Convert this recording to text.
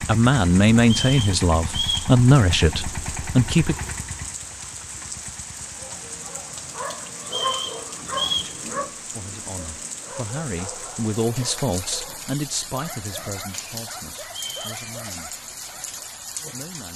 A man may maintain his love, and nourish it, and keep it. For his honor, for Harry, with all his faults, and in spite of his present falseness, was a man. No man